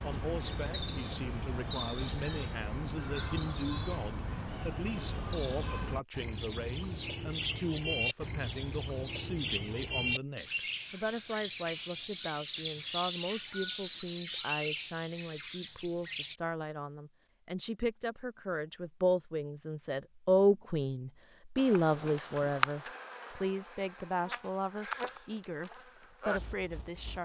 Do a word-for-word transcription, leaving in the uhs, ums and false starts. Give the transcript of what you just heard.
On horseback, he seemed to require as many hands as a Hindu god, at least four for clutching the reins, and two more for patting the horse soothingly on the neck. The butterfly's wife looked at Bausi and saw the most beautiful queen's eyes shining like deep pools with starlight on them, and she picked up her courage with both wings and said, "O queen, be lovely forever." "Please," begged the bashful lover, eager but afraid of this sharp